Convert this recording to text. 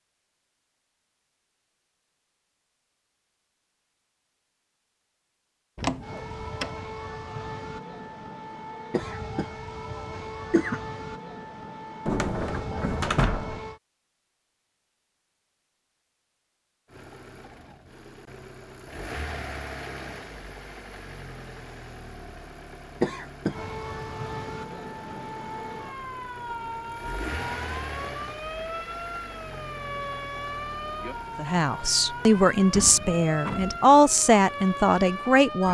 The house. They were in despair, and all sat and thought a great while.